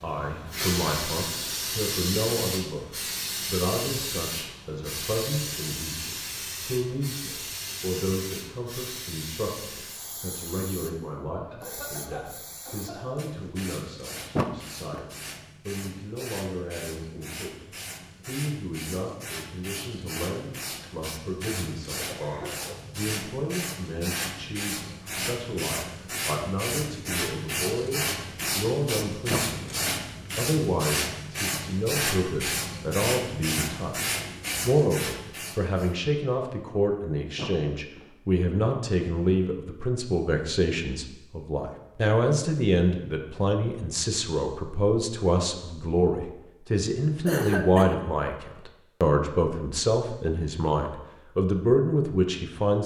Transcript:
I, for my part, care for no other book, but either such as are pleasant and easy, to amuse me, or those that comfort and instruct me, and to regulate my life and death. It is time to wean ourselves from society, when we can no longer add anything to it. He who is not in a condition to lend must forbid himself to borrow. The employment man should choose such a life ought neither to be laborious nor unpleasing. Otherwise, it is to no purpose at all to be retouched. Moreover, for having shaken off the court and the exchange, we have not taken leave of the principal vexations of life. Now as to the end that Pliny and Cicero propose to us of glory, 'tis infinitely wide of my account, charge both himself and his mind, of the burden with which he finds